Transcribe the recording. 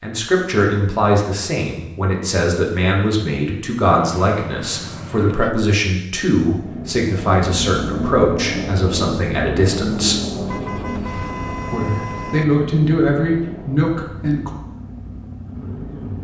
And Scripture implies the same when it says that man was made to God's likeness, for the preposition to signifies a certain approach, as of something at a distance. Where they looked into every nook and